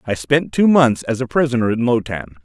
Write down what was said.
I spent 2 months as a prisoner in Lo Tan.